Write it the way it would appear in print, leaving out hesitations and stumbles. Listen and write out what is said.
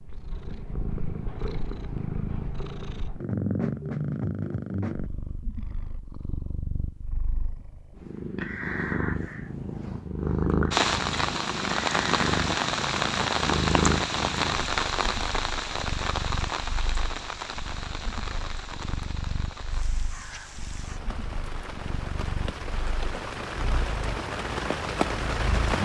(no speech)